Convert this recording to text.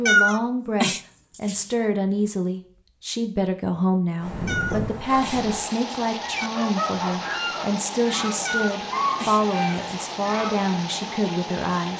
a long breath and stirred uneasily. She'd better go home now. But the path had a snake-like charm for her, and still she stood, following it as far down as she could with her eyes.